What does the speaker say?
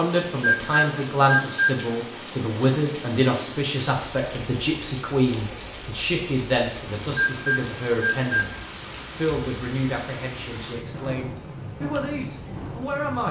wandered from the kindly glance of Sybil to the withered and inauspicious aspect of the gypsy queen, and shifted thence to the dusky figures of her attendants. Filled with renewed apprehension, she exclaimed, "Who are these, and where am I?